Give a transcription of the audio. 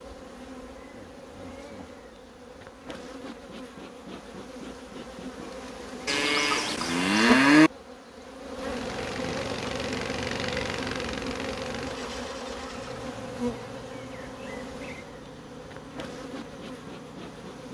(no speech)